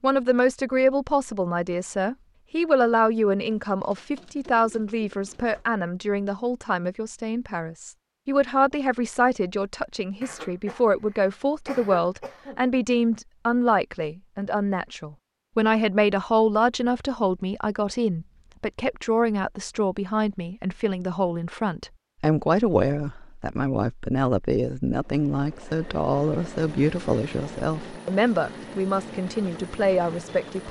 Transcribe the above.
One of the most agreeable possible, my dear sir. He will allow you an income of 50,000 livres per annum during the whole time of your stay in Paris. You would hardly have recited your touching history before it would go forth to the world and be deemed unlikely and unnatural. When I had made a hole large enough to hold me, I got in, but kept drawing out the straw behind me and filling the hole in front. I am quite aware that my wife Penelope is nothing like so tall or so beautiful as yourself. Remember, we must continue to play our respective